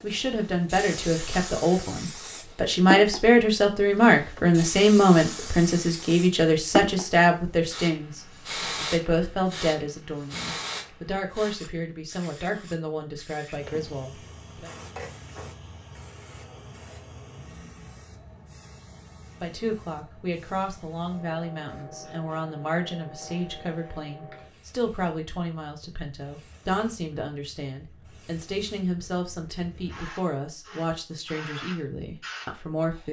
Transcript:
We should have done better to have kept the old one. But she might have spared herself the remark, for in the same moment the princesses gave each other such a stab with their stings that they both fell dead as a doornail. The dark horse appeared to be somewhat darker than the one described by Griswold. By 2 o'clock we had crossed the Long Valley Mountains and were on the margin of a sage-covered plain, still probably 20 miles to Pinto. Don seemed to understand, and stationing himself some 10 feet before us, watched the strangers eagerly, for more food.